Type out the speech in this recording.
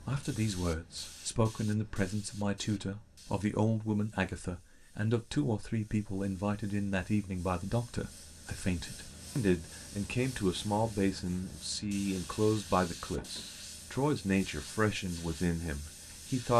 After these words, spoken in the presence of my tutor, of the old woman Agatha, and of 2 or 3 people invited in that evening by the doctor, I fainted, and came to a small basin of sea enclosed by the cliffs. Troy's nature freshened within him. He thought